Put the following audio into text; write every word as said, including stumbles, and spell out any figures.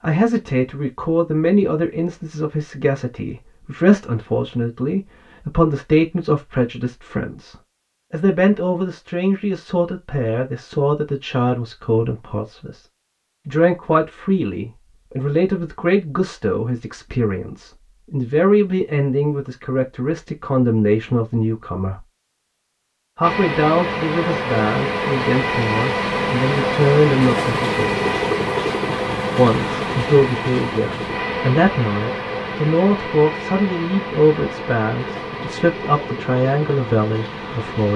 I hesitate to recall the many other instances of his sagacity, which rest, unfortunately, upon the statements of prejudiced friends. As they bent over the strangely assorted pair, they saw that the child was cold and pulseless. He drank quite freely, and related with great gusto his experience, invariably ending with his characteristic condemnation of the newcomer. Halfway down to the river's bank, he again paused, and then returned and knocked at the door. Once, he saw behavior, and that night, the North Fork suddenly leaped over its banks and swept up the triangular valley of Florida.